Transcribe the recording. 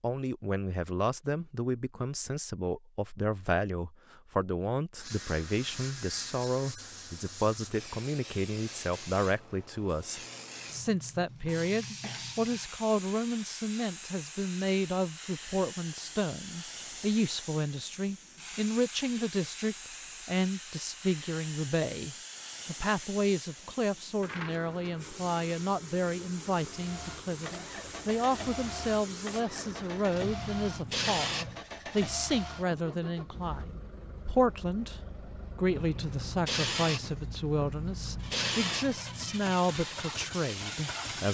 Only when we have lost them do we become sensible of their value, for the want, the privation, the sorrow is deposited communicating itself directly to us. Since that period, what is called Roman cement has been made of the Portland stone, a useful industry, enriching the district and disfiguring the bay. The pathways of cliffs ordinarily imply a not very inviting declivity. They offer themselves less as a road than as a fall. They sink rather than incline. Portland, greatly to the sacrifice of its wilderness, exists now but for trade. As